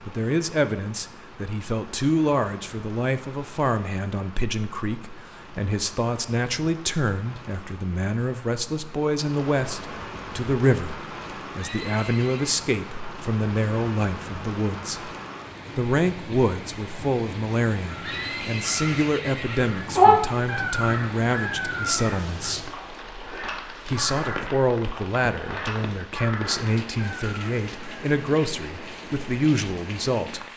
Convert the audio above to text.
but there is evidence that he felt too large for the life of a farmhand on Pigeon Creek, and his thoughts naturally turned, after the manner of restless boys in the West, to the river as the avenue of escape from the narrow life of the woods. The rank woods were full of malaria, and singular epidemics from time to time ravaged the settlements. He sought a quarrel with the latter during their canvass in 1838 in a grocery, with the usual result.